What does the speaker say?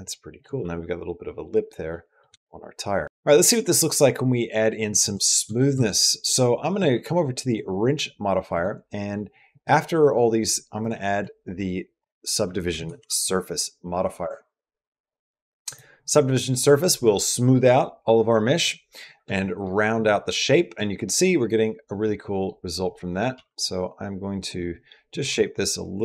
That's pretty cool. Now we've got a little bit of a lip there on our tire. All right, let's see what this looks like when we add in some smoothness. So I'm going to come over to the wrench modifier, and after all these, I'm going to add the subdivision surface modifier. Subdivision surface will smooth out all of our mesh and round out the shape. And you can see we're getting a really cool result from that. So I'm going to just shape this a little